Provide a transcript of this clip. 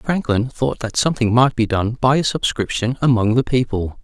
Franklin thought that something might be done by a subscription among the people.